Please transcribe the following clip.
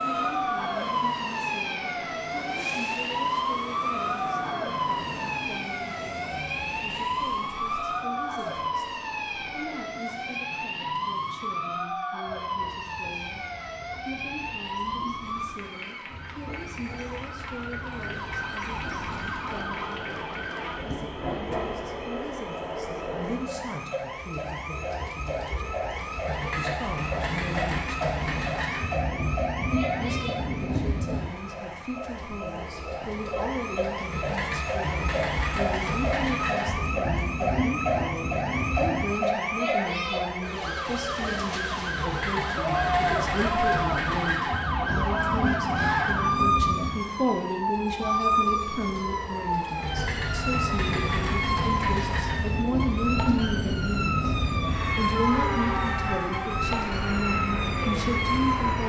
Sim, sim. E tem outras coisas também que você pode fazer, como fazer políticas televisivas. Você pode colocar the children on music player e brincando em ser aquele simples ilustrador do Works every day como você cria coisas televisivas. Devi só capire perché ti piace. Perché ci fa veramente. This animation tells of future homes where you already live in each floor, where there's internet across the home with one problem. Your branch have never been informed of the customization of the coaching if it's weaker than the main. Other teams have poor coaching come forward and bring shall have made permanent arrangements, associated with the interests of more than one community at once. And you will not need to be told which is right and wrong, and should do compare